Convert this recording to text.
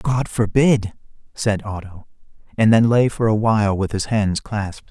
"God forbid," said Otto, and then lay for a while with his hands clasped.